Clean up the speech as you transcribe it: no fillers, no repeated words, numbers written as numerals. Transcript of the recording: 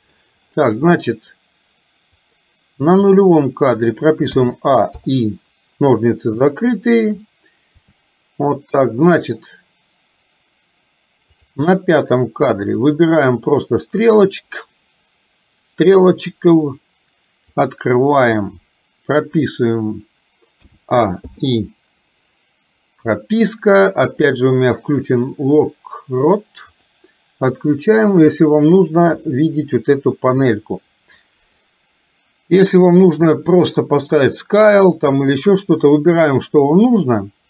Так, значит, на нулевом кадре прописываем А и ножницы закрытые. Вот так, значит, на пятом кадре выбираем просто стрелочку, открываем, прописываем А и прописка. Опять же у меня включен лог-рот. Отключаем, если вам нужно видеть вот эту панельку. Если вам нужно просто поставить Scale там или еще что-то, выбираем, что вам нужно.